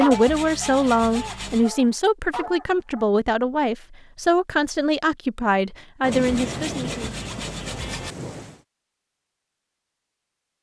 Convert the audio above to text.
been a widower so long, and who seemed so perfectly comfortable without a wife, so constantly occupied, either in his business